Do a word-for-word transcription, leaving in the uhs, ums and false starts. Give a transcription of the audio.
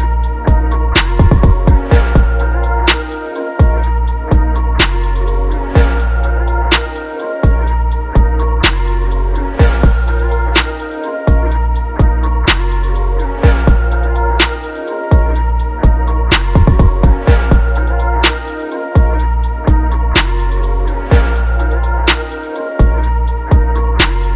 (no speech)